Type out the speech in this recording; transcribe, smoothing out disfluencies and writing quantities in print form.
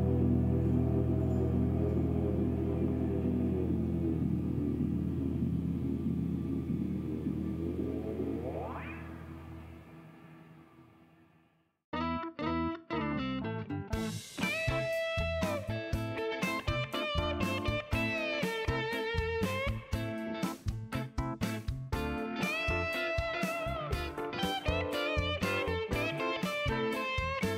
(no speech)